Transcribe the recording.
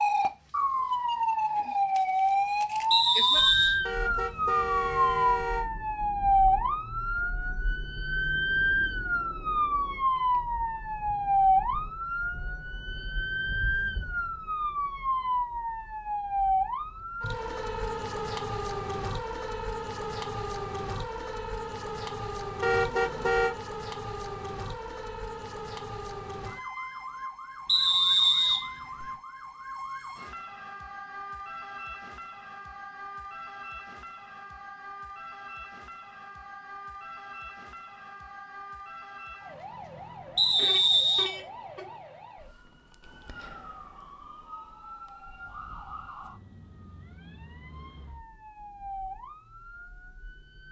(no speech)